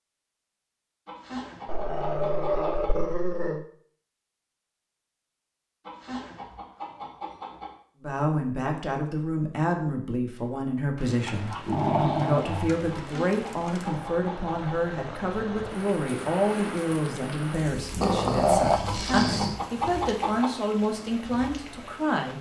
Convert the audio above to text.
Bowen backed out of the room admirably for one in her position. She felt to feel that the great honor conferred upon her had covered with glory all the ills and embarrassments she had suffered. He felt at once almost inclined to cry.